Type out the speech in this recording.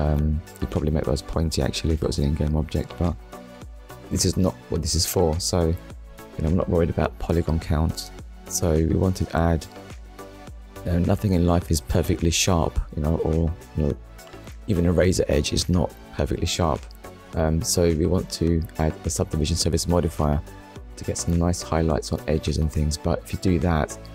You'd probably make those pointy actually if it was an in-game object, but this is not what this is for. So, you know, I'm not worried about polygon count. So we want to add, you know, nothing in life is perfectly sharp, you know, or, you know, even a razor edge is not perfectly sharp. So we want to add a subdivision surface modifier to get some nice highlights on edges and things. But if you do that,